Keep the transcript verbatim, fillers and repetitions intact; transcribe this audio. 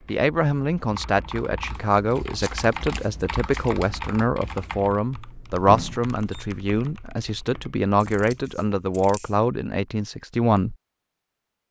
The Abraham Lincoln statue at Chicago is accepted as the typical Westerner of the Forum, the Rostrum, and the Tribune, as he stood to be inaugurated under the war cloud in eighteen sixty-one.